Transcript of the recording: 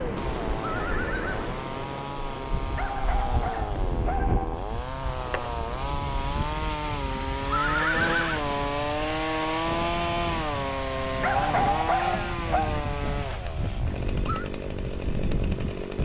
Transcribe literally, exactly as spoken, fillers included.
(no speech)